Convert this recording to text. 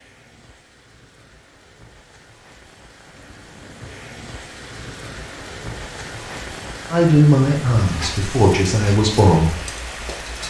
Hide in my arms before Josiah was born.